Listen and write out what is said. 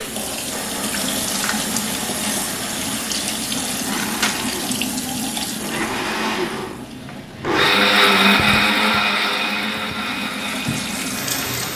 (no speech)